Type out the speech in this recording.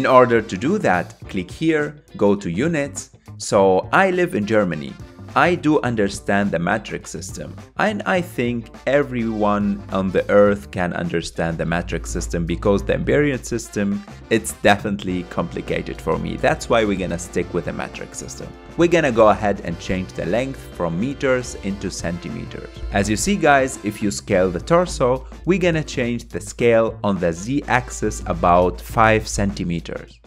In order to do that, click here, go to units. So I live in Germany. I do understand the metric system, and I think everyone on the earth can understand the metric system, because the imperial system, it's definitely complicated for me. That's why we're gonna stick with the metric system. We're gonna go ahead and change the length from meters into centimeters. As you see guys, if you scale the torso, we're gonna change the scale on the Z-axis about 5 centimeters.